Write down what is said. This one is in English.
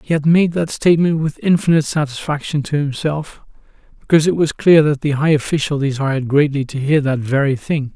He had made that statement with infinite satisfaction to himself, because it was clear that the high official desired greatly to hear that very thing.